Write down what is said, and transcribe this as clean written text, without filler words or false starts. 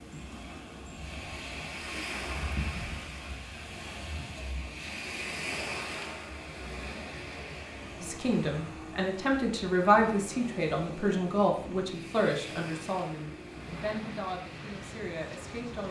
Kingdom, and attempted to revive the sea trade on the Persian Gulf, which had flourished under Solomon. Ben-Hadad, the king of Syria, escaped on